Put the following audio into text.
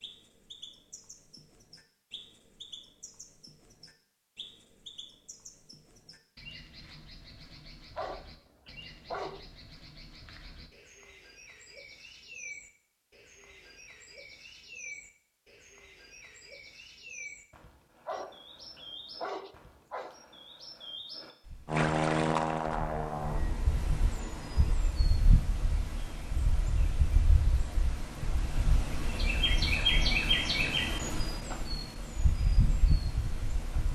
(no speech)